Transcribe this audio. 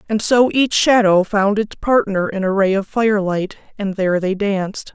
And so each shadow found its partner in a ray of firelight, and there they danced.